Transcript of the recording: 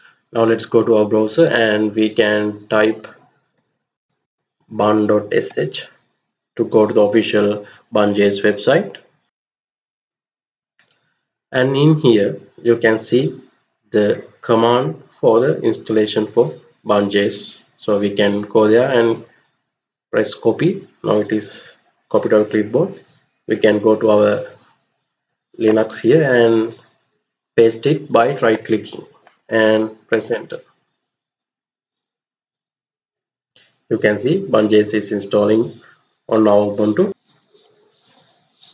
Now let's go to our browser and we can type bun.sh to go to the official Bun.js website. And in here you can see the command for the installation for Bun.js. So we can go there and press copy. Now it is copied on clipboard. We can go to our Linux here and paste it by right clicking and press enter. You can see Bun.js is installing on our Ubuntu.